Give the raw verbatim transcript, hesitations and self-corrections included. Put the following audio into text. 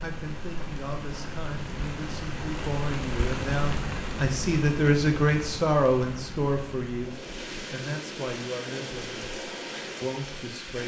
I've been thinking all this time that this would be boring you, and now I see that there is a great sorrow in store for you, and that's why you are miserable. Won't this great